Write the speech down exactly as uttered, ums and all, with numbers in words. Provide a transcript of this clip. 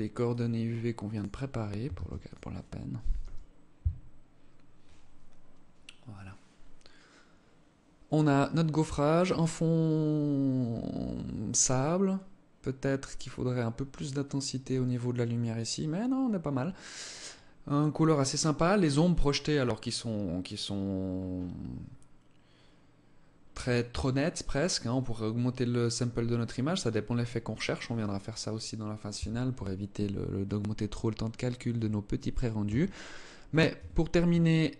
les coordonnées U V qu'on vient de préparer pour, le, pour la peine. Voilà. On a notre gaufrage, un fond sable. Peut-être qu'il faudrait un peu plus d'intensité au niveau de la lumière ici, mais non, on est pas mal. Un couleur assez sympa. Les ombres projetées, alors qu'ils sont, qui sont très trop nettes presque. Hein. On pourrait augmenter le sample de notre image, ça dépend de l'effet qu'on recherche. On viendra faire ça aussi dans la phase finale pour éviter d'augmenter trop le temps de calcul de nos petits pré-rendus. Mais pour terminer